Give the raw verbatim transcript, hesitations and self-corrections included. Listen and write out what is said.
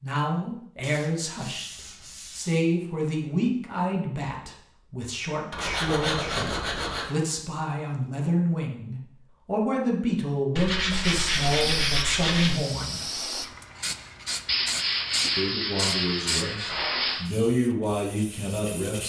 Now air is hushed, save for the weak-eyed bat with short, shrill shriek flits by on leathern wing, or where the beetle wings his small but sullen horn. Further wanderers rest. Know you why ye cannot rest?